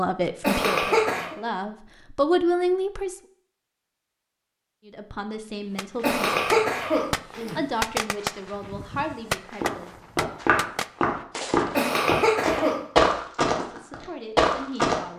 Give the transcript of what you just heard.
love it from pure love, but would willingly pursue upon the same mental basis, a doctrine which the world will hardly be credited support it when he